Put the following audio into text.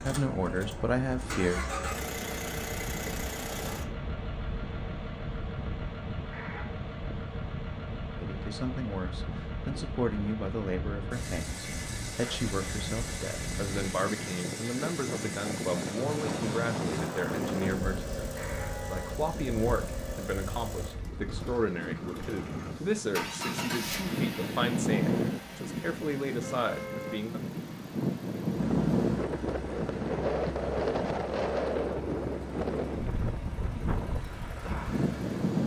I have no orders, but I have fear. Leading to something worse than supporting you by the labor of her hands, had she worked herself to death. President Barbicane and the members of the gun club warmly congratulated their engineer merchant. Cyclopean work had been accomplished with extraordinary rapidity. Visser succeeded 2 feet of fine sand, which was carefully laid aside as being done.